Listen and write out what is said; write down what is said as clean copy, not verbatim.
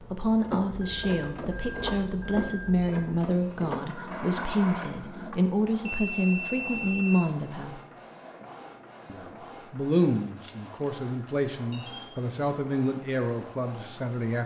Upon Arthur's shield the picture of the Blessed Mary, Mother of God, was painted in order to put him frequently in mind of her. Balloons in the course of inflation for the South of England Aero Club's Saturday afternoon.